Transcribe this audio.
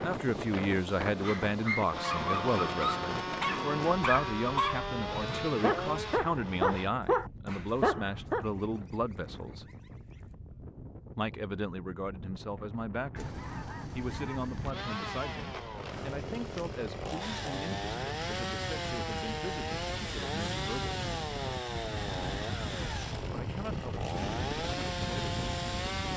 After a few years, I had to abandon boxing as well as wrestling, for in one bout a young captain of artillery cross-countered me on the eye, and the blow smashed the little blood vessels. Mike evidently regarded himself as my backer. He was sitting on the platform beside me, and I think felt as pleased and interested as if the spectator had been physical instead of merely verbal. But I cannot help but think that he was motivated.